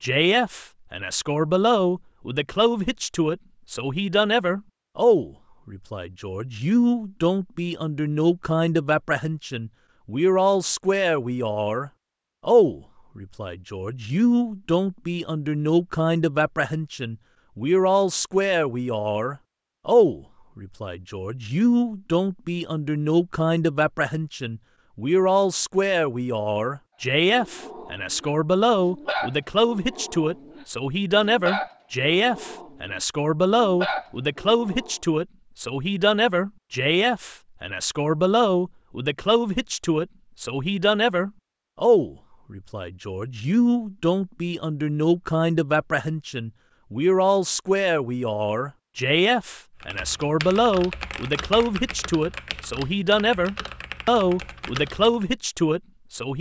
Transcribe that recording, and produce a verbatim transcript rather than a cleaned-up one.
J F, and a score below, with a clove hitched to it, so he done ever." "Oh," replied George, "you don't be under no kind of apprehension. We're all square, we are." "Oh," replied George, "you don't be under no kind of apprehension. We're all square, we are." "Oh," replied George, "you don't be under no kind of apprehension. We're all square, we are." J F, and a score below, with a clove hitched to it, so he done ever. J F, and a score below, with a clove hitched to it, so he done ever. J F, and a score below, with a clove hitched to it, so he done ever. "Oh," replied George, "you don't be under no kind of apprehension. We're all square, we are." J F, and a score below, with a clove hitched to it, so he done ever. Oh, with a clove hitched to it, so he